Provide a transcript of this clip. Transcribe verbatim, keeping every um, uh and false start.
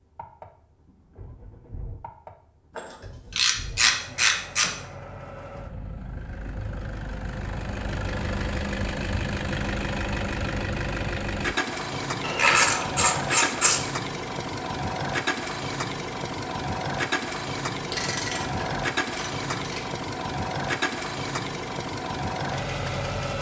(no speech)